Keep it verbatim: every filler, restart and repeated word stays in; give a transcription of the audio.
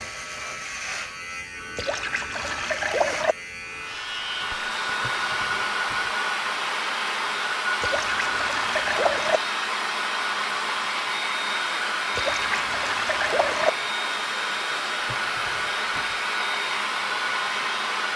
(no speech)